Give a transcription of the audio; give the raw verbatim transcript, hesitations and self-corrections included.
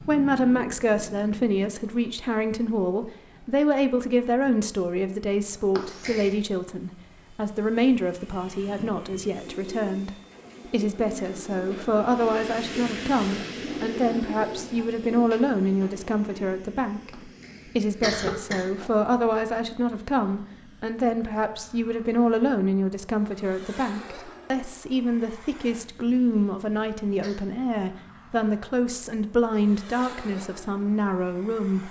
When Madame Max Goesler and Phineas had reached Harrington Hall, they were able to give their own story of the day's sport to Lady Chiltern, as the remainder of the party had not as yet returned. "It is better so, for otherwise I should not have come, and then perhaps you would have been all alone in your discomfiture at the bank. It is better so, for otherwise I should not have come, and then perhaps you would have been all alone in your discomfiture at the bank. Less even the thickest gloom of a night in the open air than the close and blind darkness of some narrow room.